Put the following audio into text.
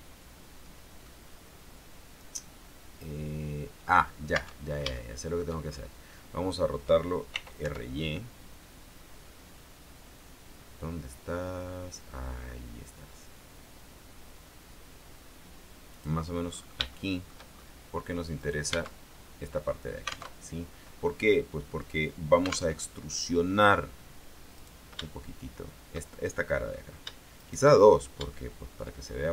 Ya sé lo que tengo que hacer. Vamos a rotarlo RY. ¿Dónde estás? Ahí estás. Más o menos aquí, porque nos interesa esta parte de aquí, ¿sí? ¿Por qué? Pues porque vamos a extrusionar un poquitito esta cara de acá. Quizá dos, porque pues para que se vea